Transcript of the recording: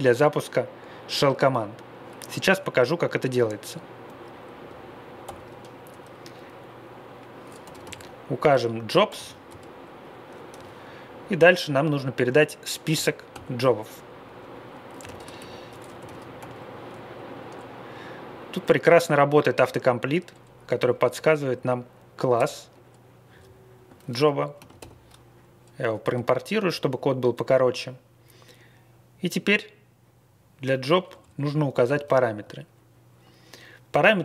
для запуска shell команд. Сейчас покажу, как это делается. Укажем jobs. И дальше нам нужно передать список джобов. Тут прекрасно работает автокомплит, который подсказывает нам класс джоба. Я его проимпортирую, чтобы код был покороче. И теперь для job нужно указать параметры.